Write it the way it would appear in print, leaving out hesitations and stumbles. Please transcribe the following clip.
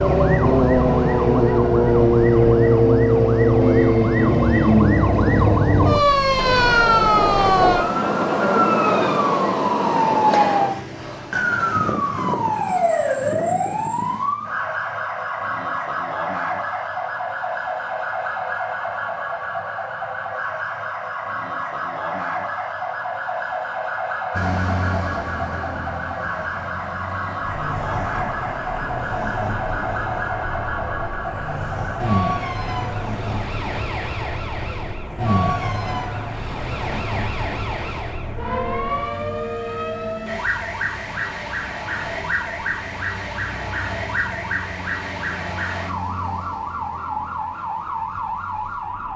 (no speech)